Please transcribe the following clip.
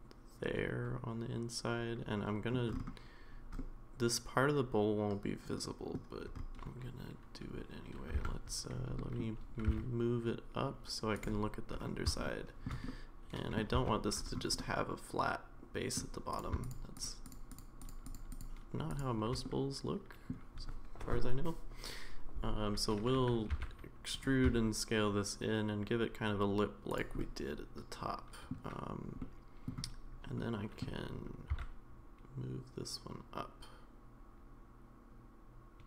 there on the inside, and I'm gonna, this part of the bowl won't be visible, but I'm gonna do it anyway. Let's let me move it up so I can look at the underside. And I don't want this to just have a flat base at the bottom. That's not how most bowls look, as far as I know. So we'll extrude and scale this in and give it kind of a lip like we did at the top. And then I can move this one up.